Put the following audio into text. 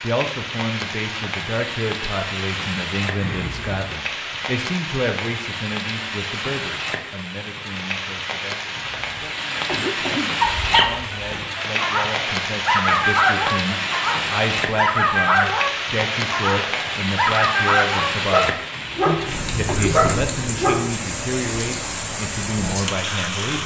He also formed the base of the dark-haired population of England and Scotland. They seem to have race affinities with the Berbers on the Mediterranean coast of Africa. Long head, light yellow complexion or bistre tinge, eyes black or brown, shaggy short, and the black hair of a tabard. Yet they let the machinery deteriorate into doing more by hand labor.